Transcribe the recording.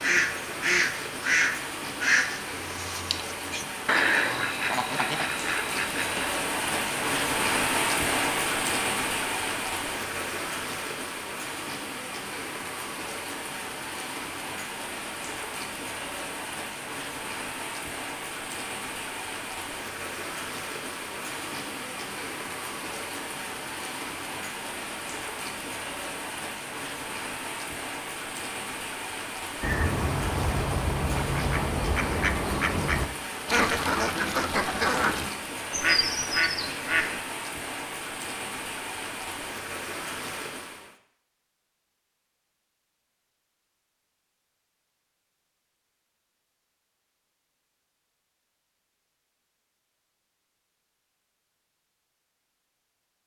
(no speech)